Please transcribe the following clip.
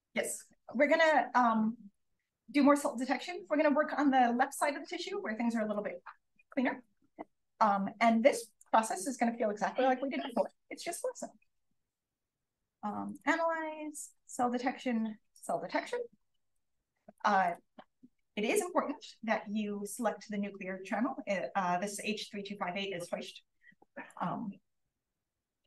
Yes, we're gonna do more salt detection. We're gonna work on the left side of the tissue where things are a little bit cleaner. And this process is gonna feel exactly like we did before. It's just less. Analyze, cell detection. It is important that you select the nuclear channel. This H3258 is hoist.